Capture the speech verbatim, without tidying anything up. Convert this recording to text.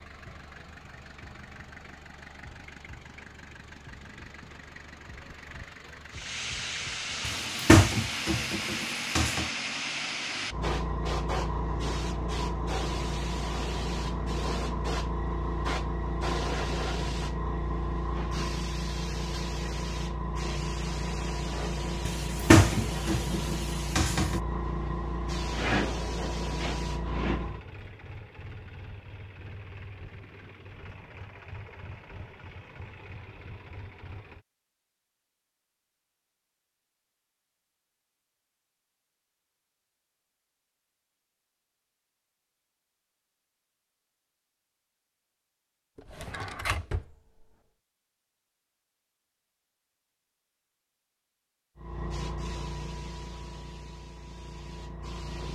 (no speech)